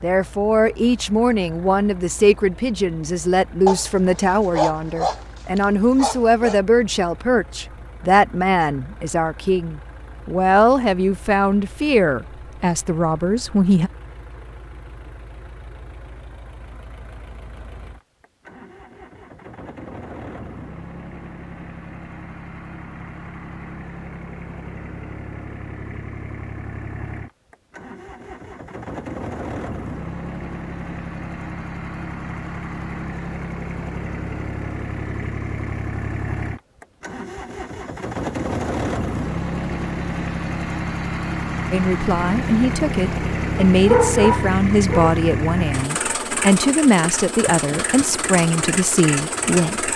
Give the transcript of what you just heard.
Therefore, each morning one of the sacred pigeons is let loose from the tower yonder, and on whomsoever the bird shall perch, that man is our king." "Well, have you found Fear?" asked the robbers when he... in reply, and he took it, and made it safe round his body at one end, and to the mast at the other, and sprang into the sea, wet.